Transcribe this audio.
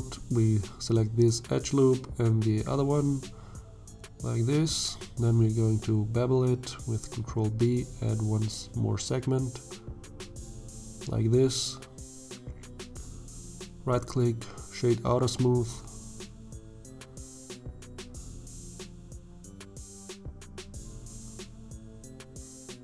we select this edge loop and the other one like this. Then we're going to bevel it with Ctrl B, add one more segment like this. Right click, shade auto smooth.